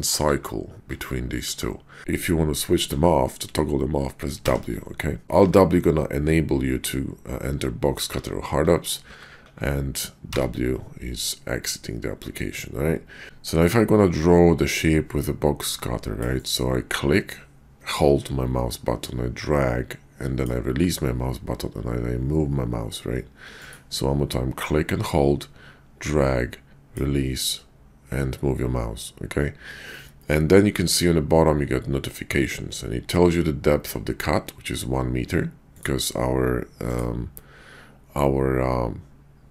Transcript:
cycle between these two. If you want to switch them off, to toggle them off, press W, okay? Alt W gonna enable you to enter box cutter or hardups, and W is exiting the application, right? So now if I'm gonna draw the shape with a box cutter, right? So I click, hold my mouse button, I drag, and then I release my mouse button and I move my mouse, right? So one more time, click and hold, drag, release, and move your mouse, okay? And then you can see on the bottom you get notifications, and it tells you the depth of the cut, which is 1 meter, because our